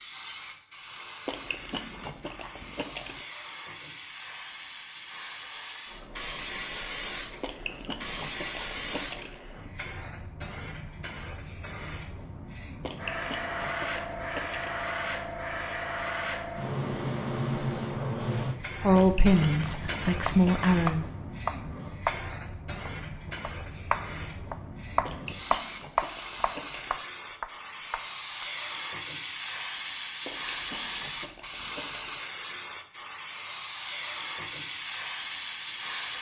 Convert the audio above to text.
Oral pins like small arrow.